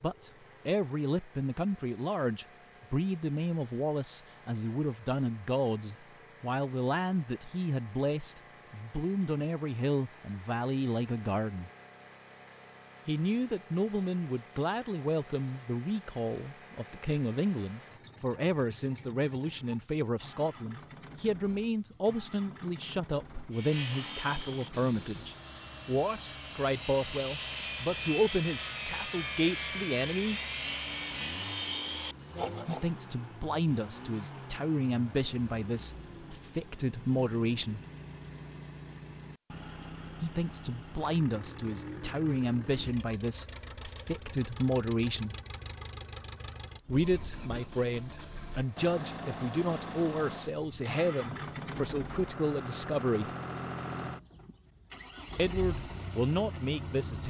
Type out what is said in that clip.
But every lip in the country at large breathed the name of Wallace as they would have done a god's, while the land that he had blessed bloomed on every hill and valley like a garden. He knew that noblemen would gladly welcome the recall of the King of England, for ever since the revolution in favour of Scotland, he had remained obstinately shut up within his castle of Hermitage. "What?" cried Bothwell, "but to open his castle gates to the enemy? He thinks to blind us to his towering ambition by this affected moderation. He thinks to blind us to his towering ambition by this affected moderation. Read it, my friend, and judge if we do not owe ourselves to heaven for so critical a discovery. Edward will not make this attempt.